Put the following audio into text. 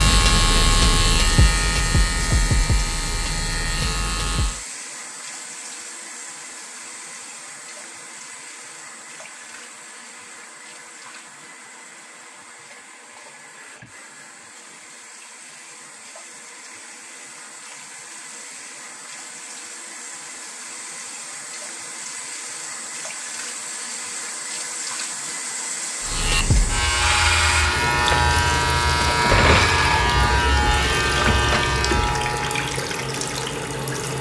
(no speech)